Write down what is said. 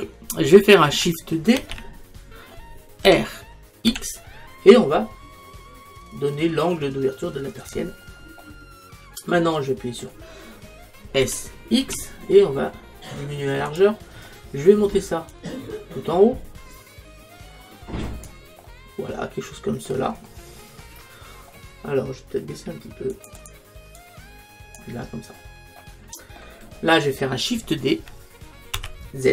je vais faire un Shift D, R, X, et on va donner l'angle d'ouverture de la persienne. Maintenant, je vais appuyer sur S, X, et on va diminuer la largeur. Je vais monter ça tout en haut. Voilà, quelque chose comme cela. Alors, je vais peut-être baisser un petit peu. Là, comme ça. Là, je vais faire un Shift D, Z,